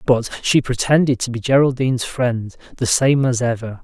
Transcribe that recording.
but she pretended to be Geraldine's friend, the same as ever.